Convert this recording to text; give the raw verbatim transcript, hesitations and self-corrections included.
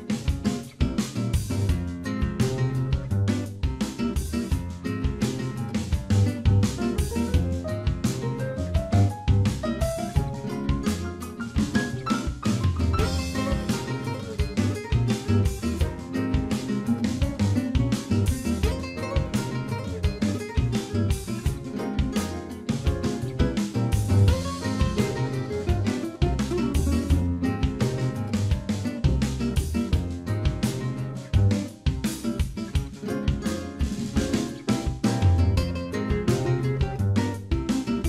(no speech)